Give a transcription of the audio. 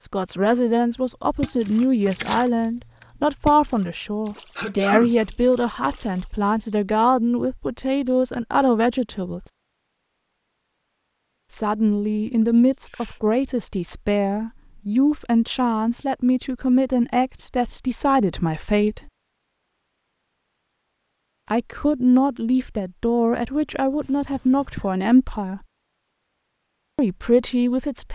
Scott's residence was opposite New Year's Island, not far from the shore. There he had built a hut and planted a garden with potatoes and other vegetables. Suddenly, in the midst of greatest despair, youth and chance led me to commit an act that decided my fate. I could not leave that door at which I would not have knocked for an empire. Very pretty with its